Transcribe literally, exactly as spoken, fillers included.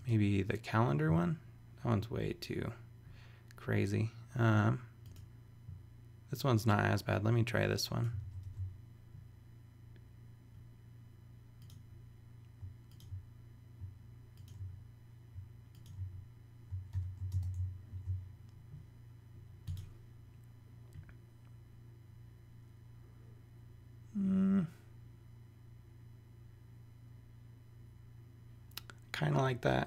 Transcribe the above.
maybe the calendar one. That one's way too crazy. Um, this one's not as bad. Let me try this one. Mm. Kind of like that.